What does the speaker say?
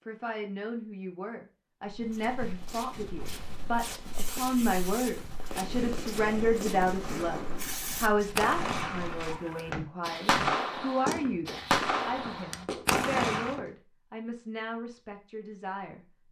For if I had known who you were, I should never have fought with you. But, upon my word, I should have surrendered without a blow. How is that? My lord Gawain inquired. Who are you then? I to him, fair lord, I must now respect your desire.